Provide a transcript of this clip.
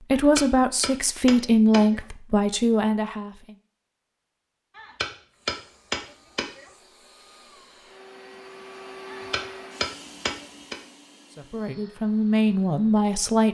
It was about 6 feet in length by 2.5 inches. Separated from the main one by a slight